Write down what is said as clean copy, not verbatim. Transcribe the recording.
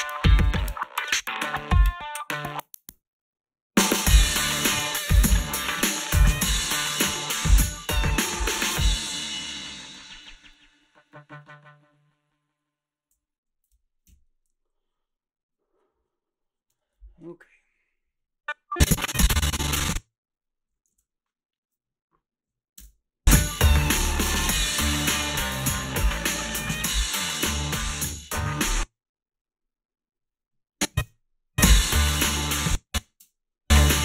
Okay.